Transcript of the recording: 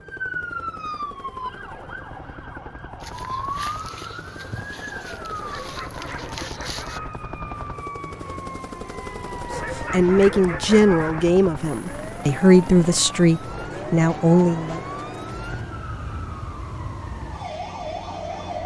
And making general game of him. They hurried through the street, now only